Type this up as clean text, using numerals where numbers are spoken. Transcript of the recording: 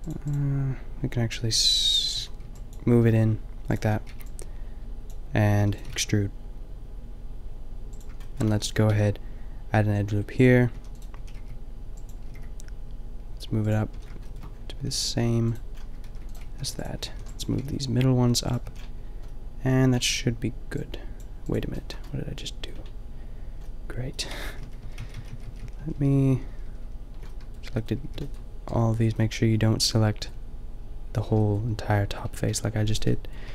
We can actually move it in like that and extrude. And let's go ahead, add an edge loop here. Let's move it up to be the same as that. Let's move these middle ones up, and that should be good. Wait a minute, what did I just do? Great. Let me select all of these. Make sure you don't select the whole entire top face like I just did.